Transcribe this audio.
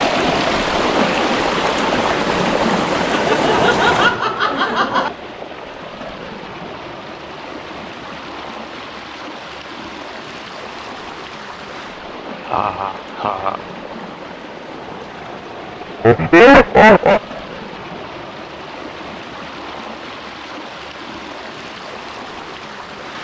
(no speech)